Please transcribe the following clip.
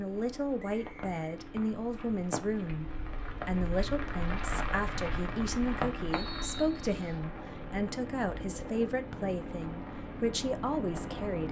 a little white bed in the old woman's room, and the little prince, after he had eaten the cookie, spoke to him and took out his favorite plaything, which he always carried